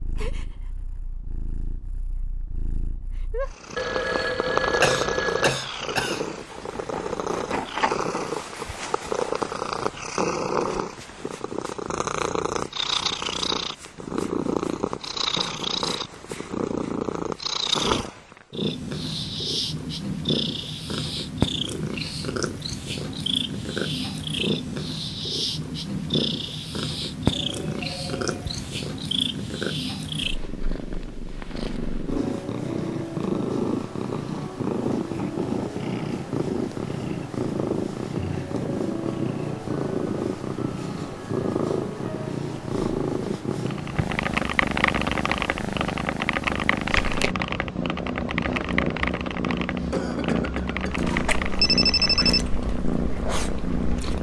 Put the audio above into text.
(no speech)